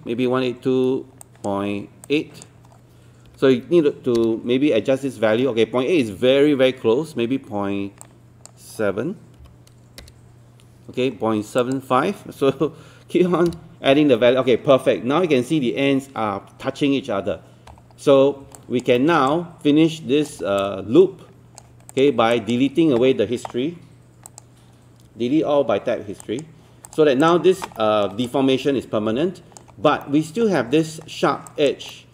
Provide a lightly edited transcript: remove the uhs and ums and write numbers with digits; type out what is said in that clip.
maybe 182.8. So you need to maybe adjust this value. Okay, 0.8 is very, very close, maybe 0.7. Okay, 0.75. So keep on adding the value. Okay, perfect. Now you can see the ends are touching each other. So we can now finish this loop, okay, by deleting away the history. Delete all by tab history. So that now this deformation is permanent, but we still have this sharp edge